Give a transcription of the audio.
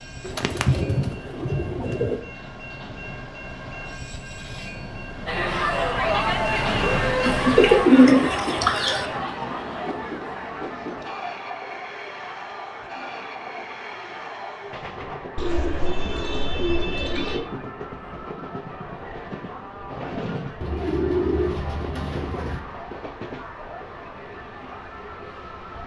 (no speech)